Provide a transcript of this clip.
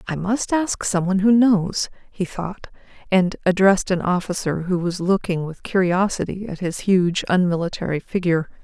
I must ask someone who knows, he thought, and addressed an officer who was looking with curiosity at his huge, unmilitary figure.